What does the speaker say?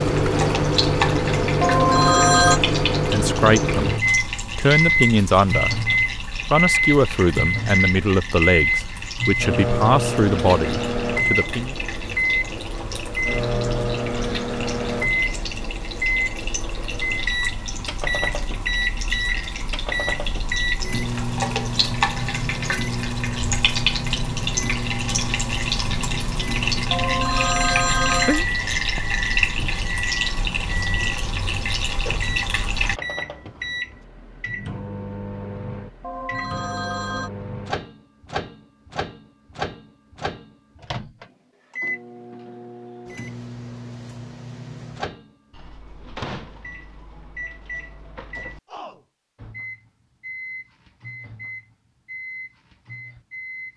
and scrape them. Turn the pinions under. Run a skewer through them and the middle of the legs, which should be passed through the body to the pinion.